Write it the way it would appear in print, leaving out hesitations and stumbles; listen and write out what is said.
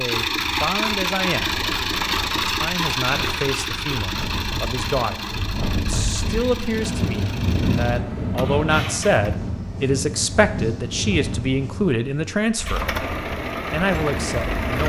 fond as I am, time has not effaced the feeling of his daughter. It still appears to me that, although not said, it is expected that she is to be included in the transfer, and I will accept no